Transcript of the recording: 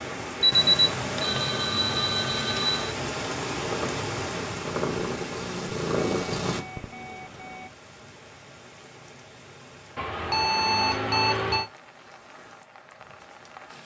(no speech)